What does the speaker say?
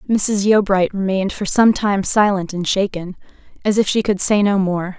Mrs. Yeobright remained for some time silent and shaken, as if she could say no more.